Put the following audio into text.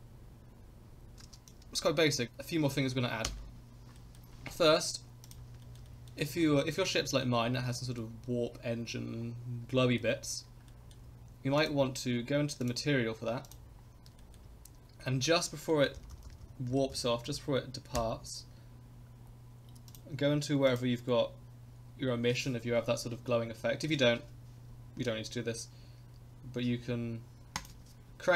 It's quite basic. A few more things we're going to add. First, if your ship's like mine, that has some sort of warp engine glowy bits, you might want to go into the material for that, and just before it warps off, just before it departs, go into wherever you've got your emission, if you have that sort of glowing effect. If you don't, you don't need to do this, but you can